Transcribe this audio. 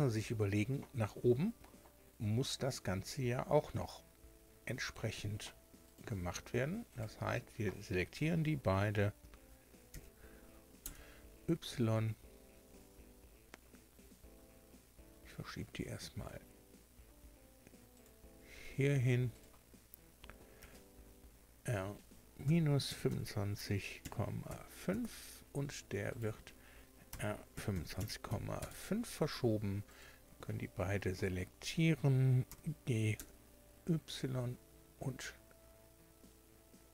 sich überlegen, nach oben muss das Ganze ja auch noch entsprechend gemacht werden. Das heißt, wir selektieren die beide Y. Ich verschiebe die erstmal hier hin. R minus 25,5 und der wird R 25,5 verschoben. Wir können die beide selektieren. G, Y und